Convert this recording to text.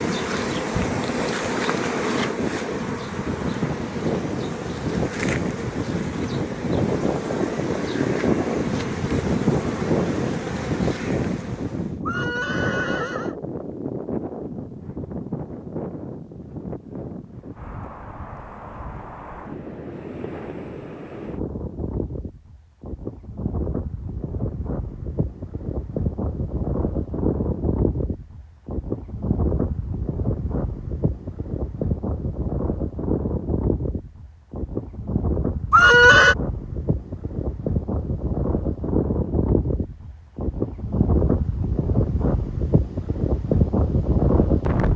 (no speech)